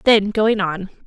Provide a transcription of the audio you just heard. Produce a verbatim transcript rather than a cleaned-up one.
Then, going on,